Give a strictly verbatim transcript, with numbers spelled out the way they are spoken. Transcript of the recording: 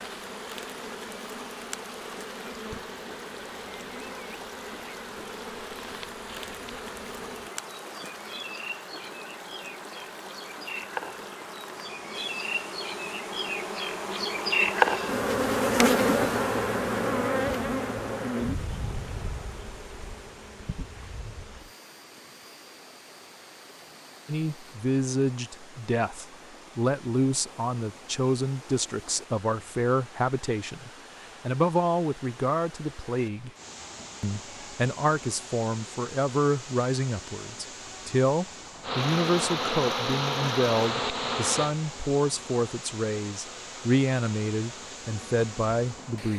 Visaged death, let loose on the chosen districts of our fair habitation, and above all with regard to the plague, an ark is formed forever rising upwards, till, the universal cope being unveiled, the sun pours forth its rays, reanimated and fed by the breeze.